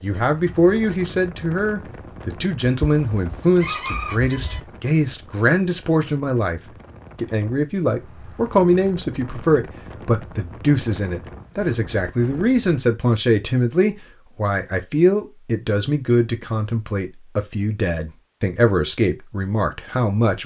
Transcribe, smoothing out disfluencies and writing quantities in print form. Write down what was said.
"You have before you," he said to her, "the two gentlemen who influenced the greatest, gayest, grandest portion of my life. Get angry if you like, or call me names if you prefer it, but the deuce is in it." "That is exactly the reason," said Planchet, timidly, "why I feel it does me good to contemplate a few dead." Nothing ever escaped remarked how much